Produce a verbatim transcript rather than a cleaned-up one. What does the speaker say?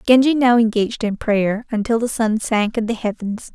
Genji now engaged in prayer until the sun sank in the heavens.